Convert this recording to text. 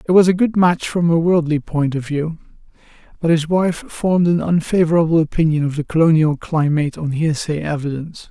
It was a good match from a worldly point of view, but his wife formed an unfavorable opinion of the colonial climate on hearsay evidence.